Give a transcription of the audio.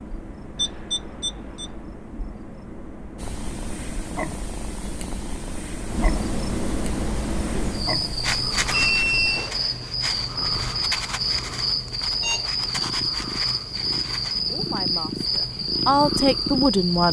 Oh, my master. I'll take the wooden one.